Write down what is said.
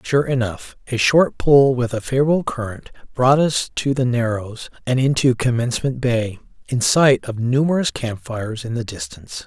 Sure enough, a short pull with a favorable current brought us to the Narrows and into Commencement Bay, in sight of numerous campfires in the distance.